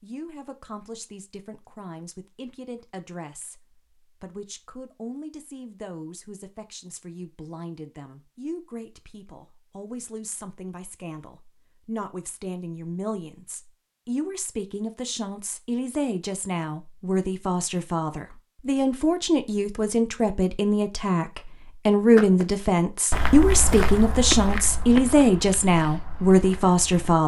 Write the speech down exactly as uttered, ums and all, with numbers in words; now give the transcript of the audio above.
You have accomplished these different crimes with impudent address, but which could only deceive those whose affections for you blinded them. You great people always lose something by scandal, notwithstanding your millions. You were speaking of the Champs-Élysées just now, worthy foster father. The unfortunate youth was intrepid in the attack and rude in the defense. You were speaking of the Champs-Élysées just now, worthy foster father.